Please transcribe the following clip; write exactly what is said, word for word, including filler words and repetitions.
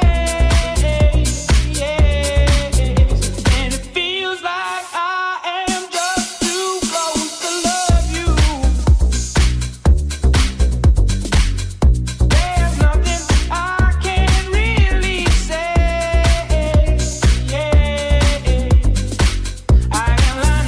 (no speech)